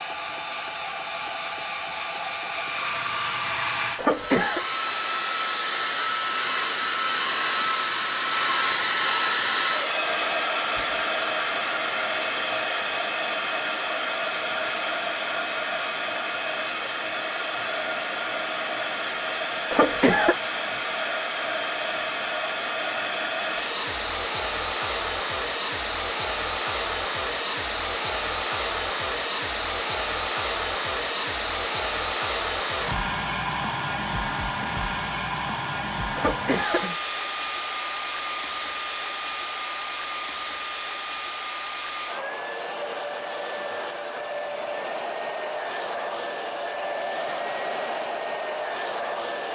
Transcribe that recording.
(no speech)